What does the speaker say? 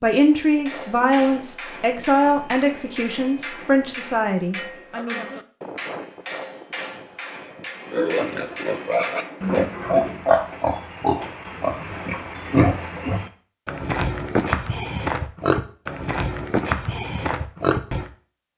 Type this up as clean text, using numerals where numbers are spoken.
By intrigues, violence, exile, and executions, French society.